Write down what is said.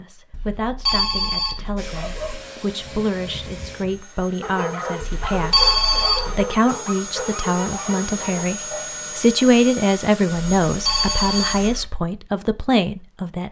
without stopping at the telegraph, which flourished its great bony arms as he passed. The Count reached the Tower of Montelferi, situated, as everyone knows, upon the highest point of the plain of that